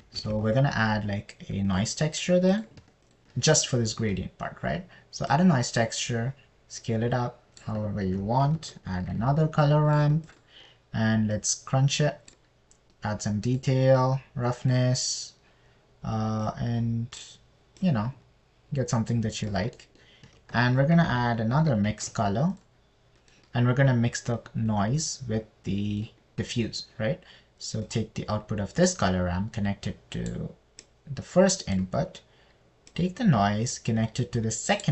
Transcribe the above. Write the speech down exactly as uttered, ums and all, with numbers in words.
So we're going to add like a noise texture there just for this gradient part, right? So add a noise texture, scale it up however you want, add another color ramp, and let's crunch it, add some detail, roughness, uh, and you know, get something that you like. And we're going to add another mix color, and we're going to mix the noise with the diffuse, right? So take the output of this color ramp, connect it to the first input, take the noise, connect it to the second